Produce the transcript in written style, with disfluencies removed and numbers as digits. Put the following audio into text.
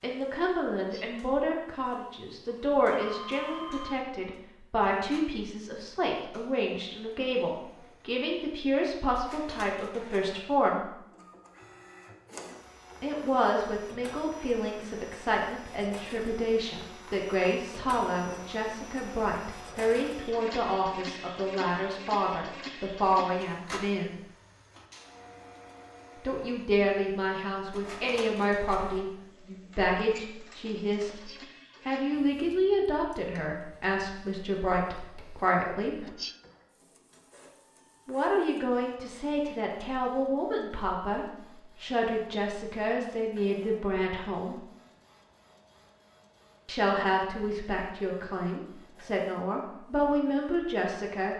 In the Cumberland and Border cottages, the door is generally protected by 2 pieces of slate arranged in a gable, giving the purest possible type of the first form. It was with mingled feelings of excitement and trepidation that Grace Harlow and Jessica Bright hurried toward the office of the latter's father the following afternoon. "Don't you dare leave my house with any of my property, baggage," she hissed. "Have you legally adopted her?" asked Mr. Bright quietly. "What are you going to say to that terrible woman, Papa?" shuddered Jessica as they neared the Brant home. "Shall have to respect your claim," said Noah. "But remember, Jessica,